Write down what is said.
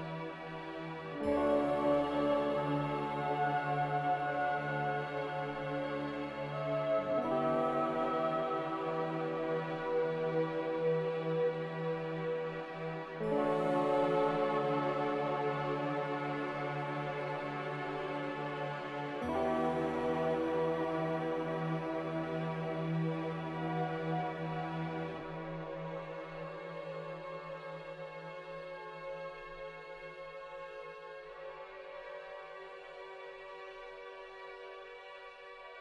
(no speech)